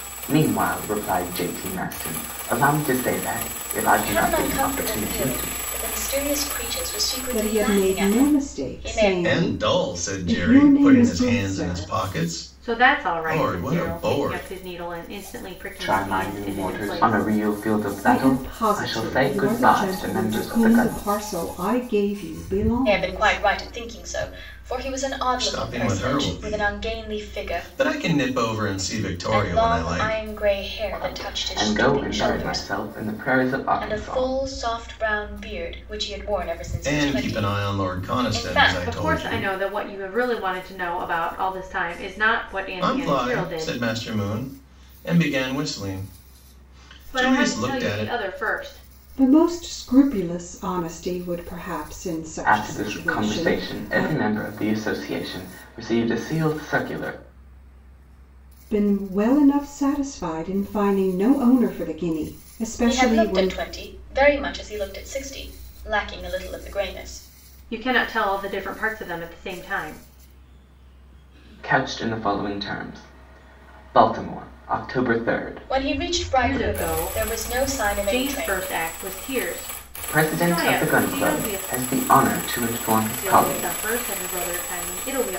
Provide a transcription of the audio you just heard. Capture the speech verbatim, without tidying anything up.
Meanwhile, replied J T Maston, allow me to say that, if I do not get an opportunity... The mysterious creatures were secretly... But he had made no mistake, saying... And dull, said Jerry, putting his hands in his pockets. So that's alright, Lord, what a bore. Up his needle and instantly pricking Try my new mortars on a real field of battle. I shall say goodbye to the members of the gun. The parcel I gave you belongs. He had been quite right in thinking so, for he was an odd-looking personage with, with an ungainly figure. But I can nip over and see Victoria and long, when I like. iron grey hair that touched his and go and bury myself in the prairies of Arkansas. And a full, soft brown beard, which he had worn ever since he was twenty. And keep an eye on Lord Coniston, as I told you. Of course, I know that what you have really wanted to know about all this time is not what Andy and Cyril did, said Master Moon, and began whistling. But Julius I looked at it. The other first. The most scrupulous honesty would perhaps in such After a situation... After this conversation, every member of the association received a sealed circular. Been well enough satisfied in finding no owner for the guinea, especially when... He had looked when... at twenty, very much as he looked at sixty, lacking a little of the greyness. You cannot tell all the different parts of them at the same time. Couched in the following terms. Baltimore, October third. When he reached Bright River, there was no sign of any train. Jane's first act was tears. President of the Gun Club has the honor to inform his colleagues.